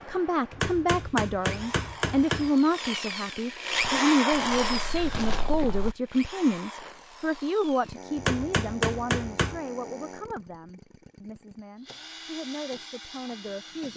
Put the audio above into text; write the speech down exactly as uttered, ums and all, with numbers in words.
Come back, come back, my darling, and if you will not be so happy, at any rate you will be safe in the fold or with your companions. For if you who ought to keep and lead them go wandering astray, what will become of them?" Missus Man, who had noticed the tone of the refusal,